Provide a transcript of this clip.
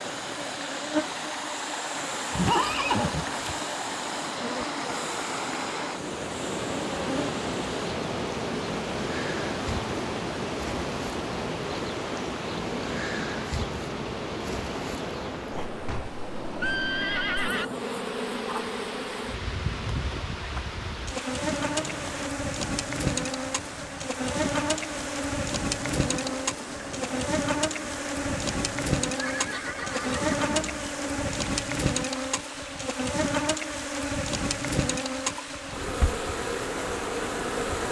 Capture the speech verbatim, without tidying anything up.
(no speech)